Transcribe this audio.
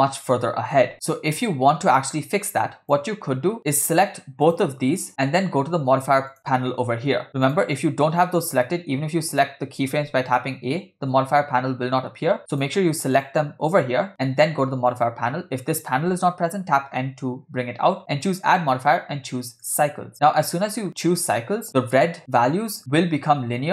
much further ahead. So if you want to actually fix that, what you could do is select both of these and then go to the modifier panel over here. Remember, if you don't have those selected, even if you select the keyframes by tapping A, the modifier panel will not appear. So make sure you select them over here and then go to the modifier panel. If this panel is not present, tap N to bring it out and choose add modifier and choose cycles. Now, as soon as you choose cycles, the red values will become linear